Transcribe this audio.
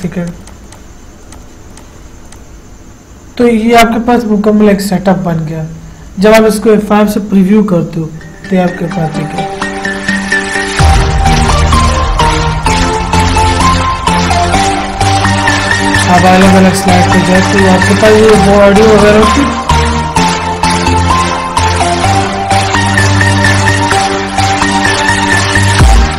ठीक है। तो ये आपके पास मुकम्मल एक सेटअप बन गया। जब आप इसको F5 से प्रीव्यू करते हो तो ये आपके पास ठीक है। आप अलग अलग स्लाइड पे जाए तो आपके पास ये वो ऑडियो वगैरह होती